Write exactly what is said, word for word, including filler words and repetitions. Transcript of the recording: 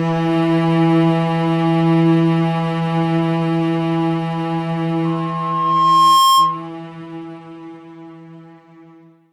(no speech)